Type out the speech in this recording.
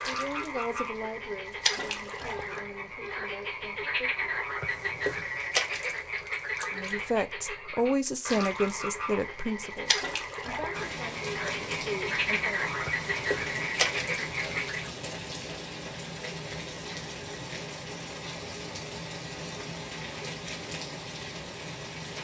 We're going to walls of the library. In effect, always a sin against aesthetic principles.